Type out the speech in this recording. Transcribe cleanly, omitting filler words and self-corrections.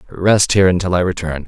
Rest here until I return.